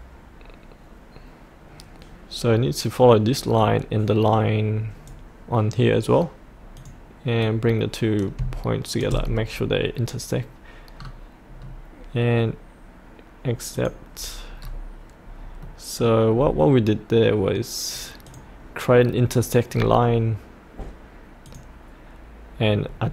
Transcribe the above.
So I need to follow this line and the line on here as well, and bring the 2 points together, make sure they intersect, and accept. So what we did there was create an intersecting line and